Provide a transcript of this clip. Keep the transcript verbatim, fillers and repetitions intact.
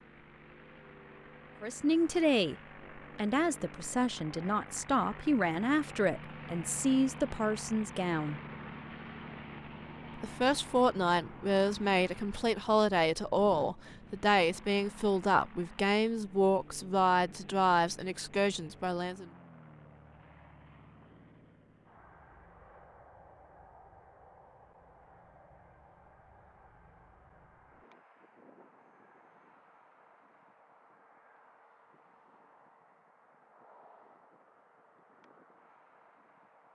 Christening today. And as the procession did not stop, he ran after it and seized the parson's gown. The first fortnight was made a complete holiday to all, the days being filled up with games, walks, rides, drives and excursions by lands and